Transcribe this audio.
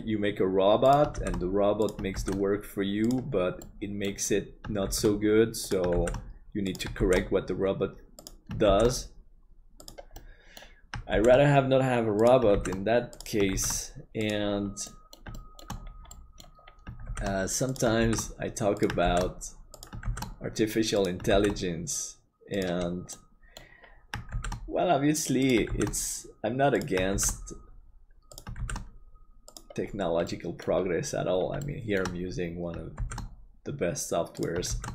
you make a robot and the robot makes the work for you, but it makes it not so good, so you need to correct what the robot does. I'd rather not have a robot in that case. And sometimes I talk about artificial intelligence, and well, obviously I'm not against technological progress at all. I mean, here I'm using one of the best softwares